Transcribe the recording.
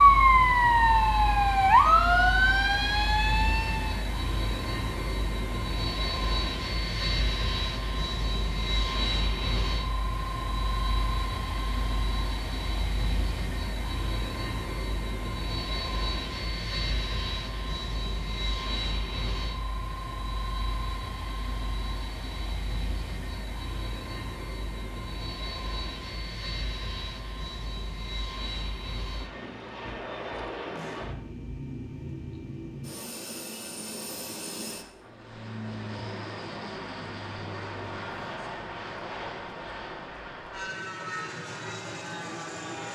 (no speech)